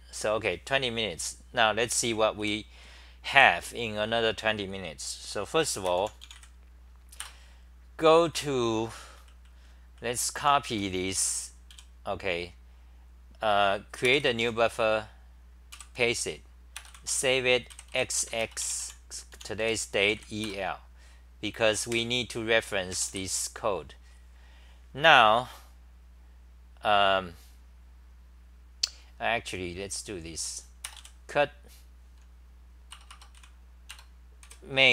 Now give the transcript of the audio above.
So okay, 20 minutes. Now let's see what we have in another 20 minutes. So first of all, go to, let's copy this. Okay, create a new buffer, paste it, save it, XX, today's date, EL, because we need to reference this code. Now actually let's do this, cut, make